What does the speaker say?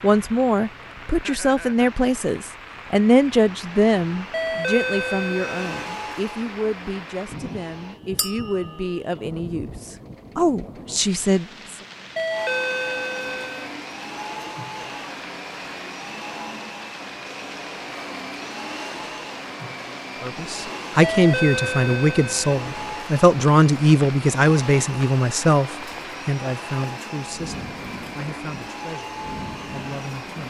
Once more, put yourself in their places, and then judge them gently from your own, if you would be just to them, if you would be of any use. Oh, she said. Purpose? I came here to find a wicked soul. I felt drawn to evil because I was based in evil myself, and I've found a true sister. I have found a treasure, a loving heart.